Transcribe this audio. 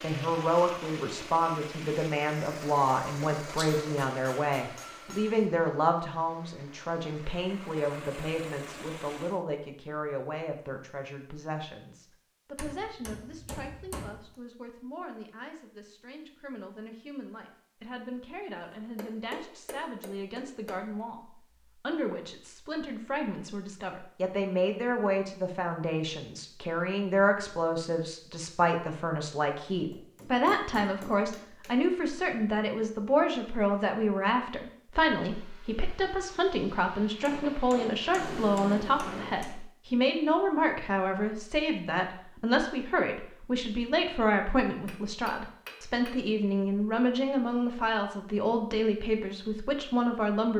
They heroically responded to the demand of law and went bravely on their way, leaving their loved homes and trudging painfully over the pavements with the little they could carry away of their treasured possessions. The possession of this trifling bust was worth more in the eyes of this strange criminal than a human life. It had been carried out and had been dashed savagely against the garden wall, under which its splintered fragments were discovered. Yet they made their way to the foundations, carrying their explosives despite the furnace-like heat. By that time, of course, I knew for certain that it was the Borgia pearl that we were after. Finally, he picked up his hunting crop and struck Napoleon a sharp blow on the top of the head. He made no remark, however, save that, unless we hurried, we should be late for our appointment with Lestrade. Spent the evening in rummaging among the files of the old daily papers with which one of our lumber